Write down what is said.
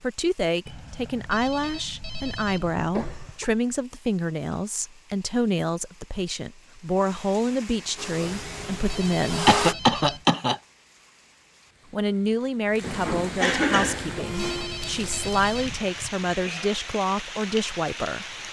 For toothache, take an eyelash, an eyebrow, trimmings of the fingernails, and toenails of the patient. Bore a hole in a beech tree and put them in. When a newly married couple go to housekeeping, she slyly takes her mother's dishcloth or dish wiper,